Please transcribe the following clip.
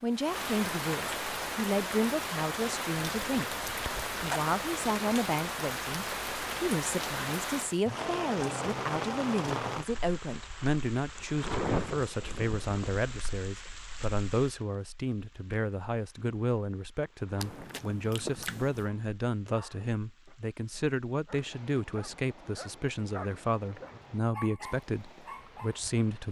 When Jack came to the woods, he led Brindle Cow to a stream to drink. And while he sat on the bank waiting, he was surprised to see a fairy slip out of the lily as it opened. Men do not choose to confer such favors on their adversaries, but on those who are esteemed to bear the highest goodwill and respect to them. When Joseph's brethren had done thus to him, they considered what they should do to escape the suspicions of their father, now be expected, which seemed to